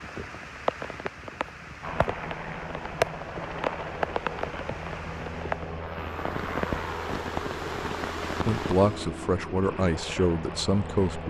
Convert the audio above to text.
Blocks of freshwater ice showed that some coast